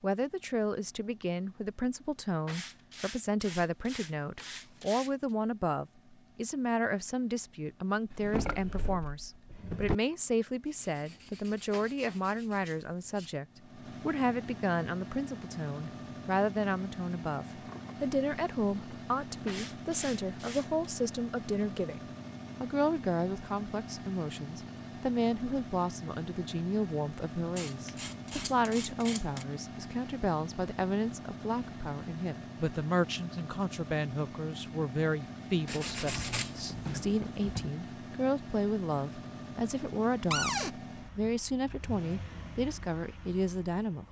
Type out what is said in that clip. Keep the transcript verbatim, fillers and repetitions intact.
Whether the trill is to begin with the principal tone, represented by the printed note, or with the one above, is a matter of some dispute among theorists and performers, but it may safely be said that the majority of modern writers on the subject would have it begun on the principal tone rather than on the tone above. The dinner at home ought to be the center of the whole system of dinner giving. A girl regards with complex emotions the man who has blossomed under the genial warmth of her rays. The flattery to own powers is counterbalanced by the evidence of lack of power in him. But the merchants and contraband hookers were very feeble specimens. sixteen and eighteen, girls play with love as if it were a doll. Very soon after twenty, they discover it is a dynamo.